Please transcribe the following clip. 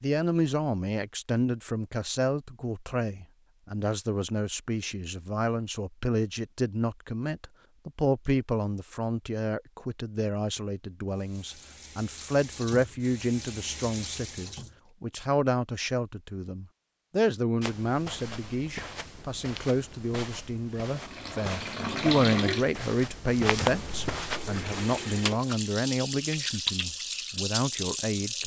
The enemy's army extended from Cassel to Courtrai, and as there was no species of violence or pillage it did not commit, the poor people on the frontier quitted their isolated dwellings and fled for refuge into the strong cities, which held out a shelter to them. "There's the wounded man," said De Guiche, passing close to the Augustine brother. "There, you are in a great hurry to pay your debts, and have not been long under any obligation to me. Without your aid,